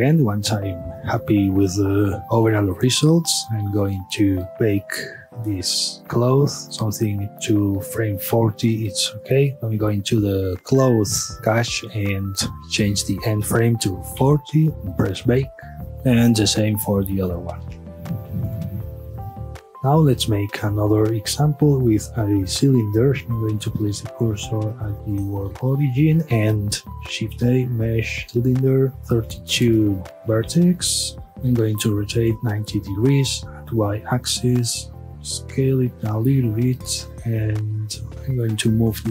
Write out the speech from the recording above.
And once I'm happy with the overall results, I'm going to bake this cloth, something to frame 40, it's okay. I'm going to the cloth cache and change the end frame to 40 and press bake, and the same for the other one. Now let's make another example with a cylinder. I'm going to place the cursor at the world origin and Shift A, mesh, cylinder, 32 vertex. I'm going to rotate 90 degrees at Y-axis, scale it a little bit, and I'm going to move